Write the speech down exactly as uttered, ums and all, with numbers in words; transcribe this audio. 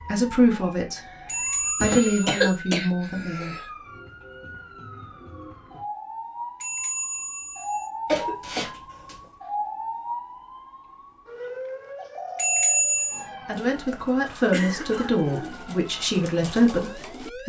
As a proof of it, I believe I love you more than ever. And went with quiet firmness to the door, which she had left open,